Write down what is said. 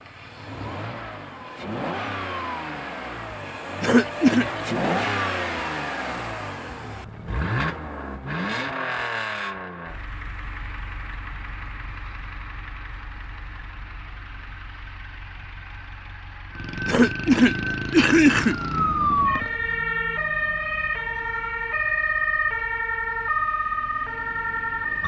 (no speech)